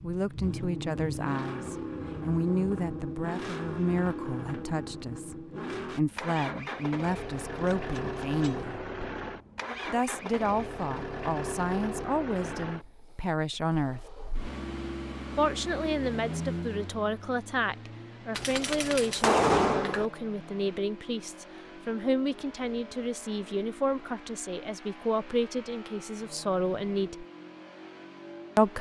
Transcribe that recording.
We looked into each other's eyes, and we knew that the breath of a miracle had touched us, and fled and left us groping vainly. Thus did all thought, all science, all wisdom perish on earth. Fortunately, in the midst of the rhetorical attack, our friendly relations remained unbroken with the neighbouring priests, from whom we continued to receive uniform courtesy as we cooperated in cases of sorrow and need.